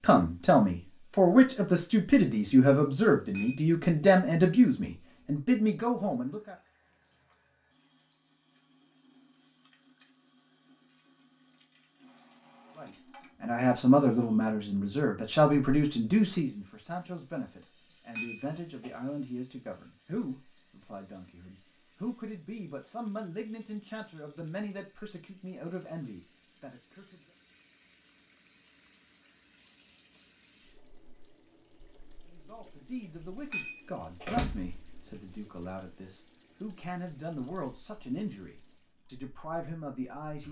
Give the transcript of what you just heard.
Come, tell me, for which of the stupidities you have observed in me do you condemn and abuse me, and bid me go home and look after... Right, and I have some other little matters in reserve that shall be produced in due season for Sancho's benefit, and the advantage of the island he is to govern. Who, replied Don Quixote, who could it be but some malignant enchanter of the many that persecute me out of envy, that accursed... exalt the deeds of the wicked. God bless me, said the Duke aloud at this, who can have done the world such an injury, to deprive him of the eyes he